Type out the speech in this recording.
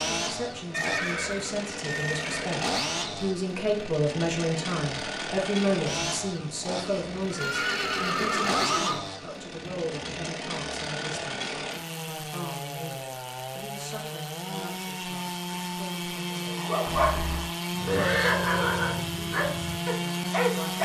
Perceptions became so sensitive in this respect, he was incapable of measuring time. Every moment he seemed so full of noises, and the beating of his heart up to the roll of the heavy carts in the distance. But he was suffering from a natural shock.